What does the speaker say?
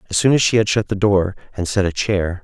As soon as she had shut the door and set a chair,